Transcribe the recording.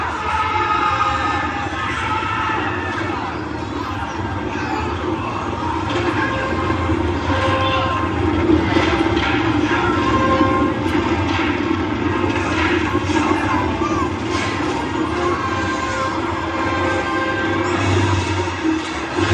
(no speech)